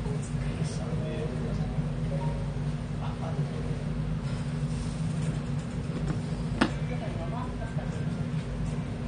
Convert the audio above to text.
(no speech)